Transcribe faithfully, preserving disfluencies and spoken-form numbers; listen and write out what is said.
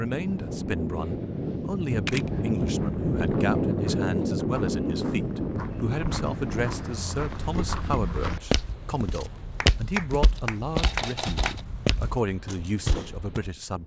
remained at Spinbronn only a big Englishman who had gout in his hands as well as in his feet, who had himself addressed as Sir Thomas Hawerburch, Commodore, and he brought a large retinue, according to the usage of a British sub